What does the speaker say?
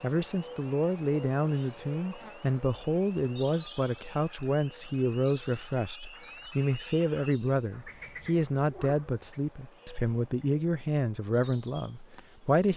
ever since the Lord lay down in the tomb, and behold, it was but a couch whence he arose refreshed. We may say of every brother, he is not dead but sleepeth. Grasp him with the eager hands of reverent love. Why did